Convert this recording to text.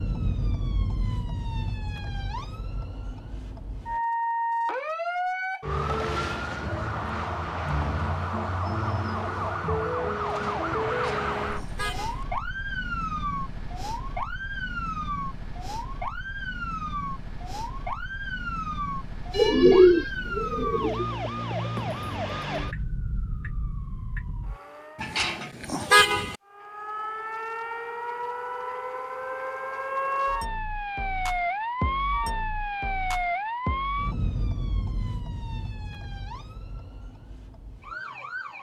(no speech)